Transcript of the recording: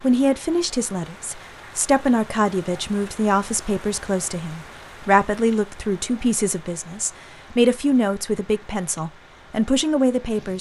When he had finished his letters, Stepan Arkadyevitch moved the office papers close to him, rapidly looked through 2 pieces of business, made a few notes with a big pencil, and pushing away the papers,